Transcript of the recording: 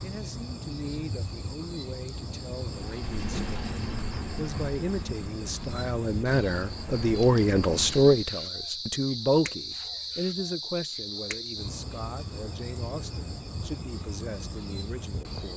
It has seemed to me that the only way to tell an Arabian story was by imitating the style and manner of the Oriental storytellers. Too bulky, and it is a question whether even Scott or Jane Austen should be possessed in the original form.